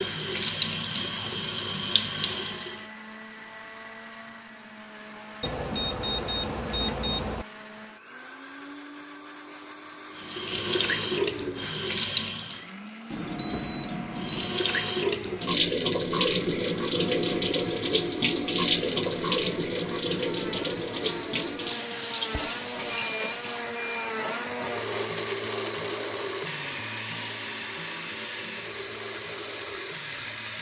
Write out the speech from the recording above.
(no speech)